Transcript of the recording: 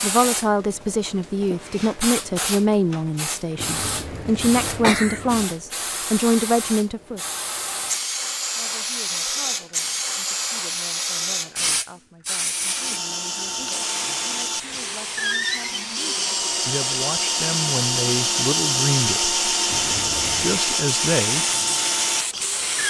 The volatile disposition of the youth did not permit her to remain long in the station, and she next went into Flanders and joined a regiment of foot. We have watched them when they little dreamed it, just as they